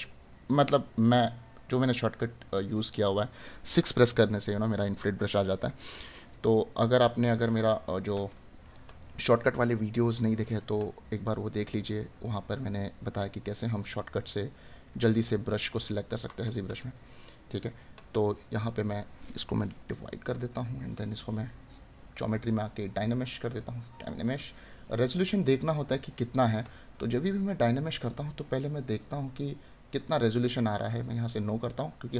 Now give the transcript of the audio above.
मतलब मैंने shortcut use किया हुआ है 6 प्रेस करने से मेरा इन्फ्लेट ब्रश आ जाता है। तो अगर मेरा जो शॉर्टकट वाले वीडियोस नहीं देखे तो एक बार वो देख लीजिए, वहाँ पर मैंने बताया कि कैसे हम शॉर्टकट से जल्दी से ब्रश को सिलेक्ट कर सकते हैं ZBrush में, ठीक है। तो यहाँ पे मैं इसको डिवाइड कर देता हूँ एंड देन इसको मैं ज्योमेट्री में आके डायनामेश कर देता हूँ। डायनामेश रेजोल्यूशन देखना होता है कि कितना है, तो जब भी मैं डायनामेश करता हूँ तो पहले मैं देखता हूँ कि कितना रेजोल्यूशन आ रहा है। मैं यहाँ से नो करता हूँ क्योंकि